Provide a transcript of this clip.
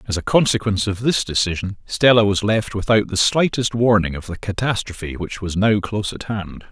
As a consequence of this decision, Stella was left without the slightest warning of the catastrophe which was now close at hand.